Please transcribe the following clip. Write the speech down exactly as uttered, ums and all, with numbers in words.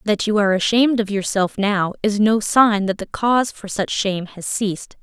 That you are ashamed of yourself now is no sign that the cause for such shame has ceased.